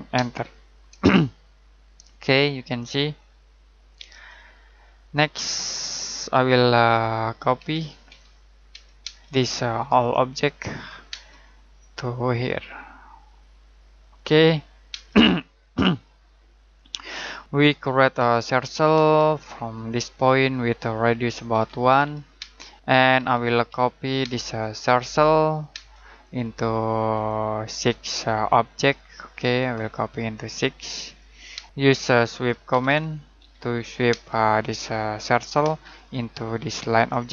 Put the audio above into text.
enter. Okay, you can see. Next I will copy this all object to here. Okay. We create a circle from this point with a radius about 1, and I will copy this circle into 6 object. Okay, I will copy into 6. Use a sweep command to sweep this circle into this line object.